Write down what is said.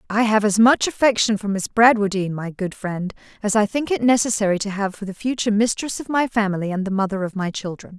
I have as much affection for Miss Bradwardine, my good friend, as I think it necessary to have for the future mistress of my family and the mother of my children.